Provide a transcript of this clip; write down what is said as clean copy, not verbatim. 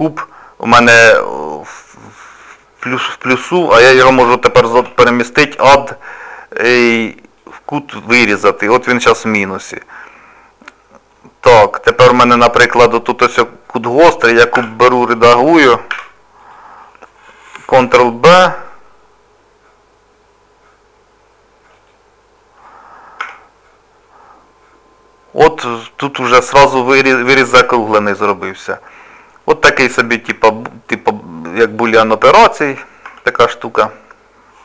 Куб у мене в плюсу, а я його можу тепер перемістити ад і в кут вирізати. От він зараз в мінусі. Так, тепер у мене, наприклад, тут ось кут гострий, я куб беру, редагую. Ctrl-B. От тут вже одразу виріз закруглений зробився. От такий собі, типу як бульян операцій, така штука.